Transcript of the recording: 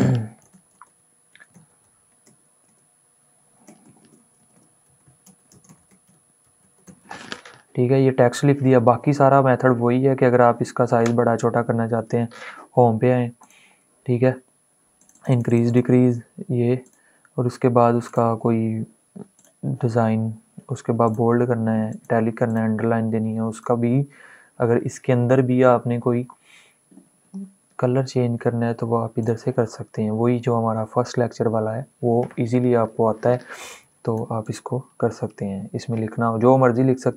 ठीक है, ये टेक्स्ट लिख दिया। बाकी सारा मेथड वही है कि अगर आप इसका साइज़ बड़ा छोटा करना चाहते हैं, होम पे आएँ, ठीक है, इंक्रीज़ डिक्रीज़ ये, और उसके बाद उसका कोई डिज़ाइन, उसके बाद बोल्ड करना है, इटैलिक करना है, अंडरलाइन देनी है, उसका भी अगर इसके अंदर भी आपने कोई कलर चेंज करना है तो वो आप इधर से कर सकते हैं। वही जो हमारा फर्स्ट लेक्चर वाला है वो इजीली आपको आता है, तो आप इसको कर सकते हैं। इसमें लिखना हो जो मर्ज़ी लिख सकते हैं।